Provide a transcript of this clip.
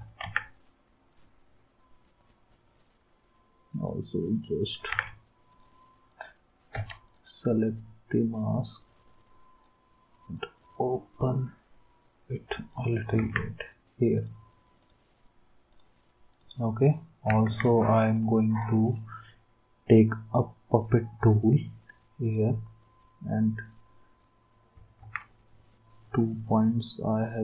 Also just select the mask and open it a little bit here. Okay, also I am going to take a puppet tool here and 2 points I have